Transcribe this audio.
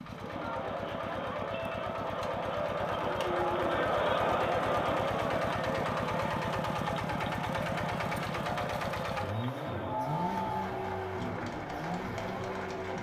(no speech)